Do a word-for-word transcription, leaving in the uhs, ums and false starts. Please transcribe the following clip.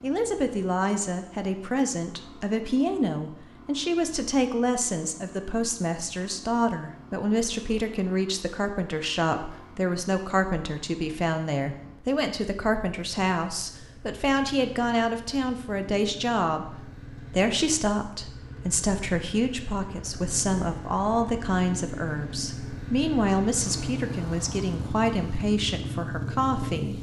Elizabeth Eliza had a present of a piano, and she was to take lessons of the postmaster's daughter. But when Mister Peterkin reached the carpenter's shop, there was no carpenter to be found there. They went to the carpenter's house, but found he had gone out of town for a day's job. There she stopped and stuffed her huge pockets with some of all the kinds of herbs. Meanwhile, Missus Peterkin was getting quite impatient for her coffee.